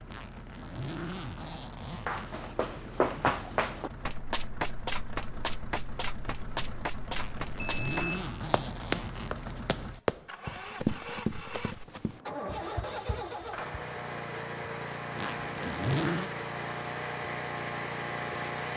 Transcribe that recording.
(no speech)